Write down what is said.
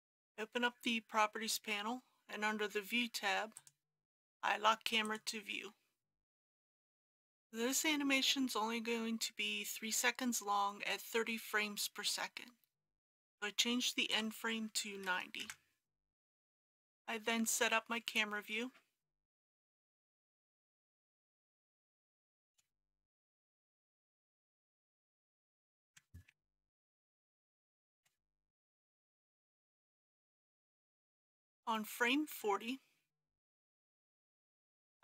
Open up the Properties panel, and under the View tab, I lock camera to view. This animation is only going to be 3 seconds long at 30 frames per second. So I changed the end frame to 90. I then set up my camera view. On frame 40,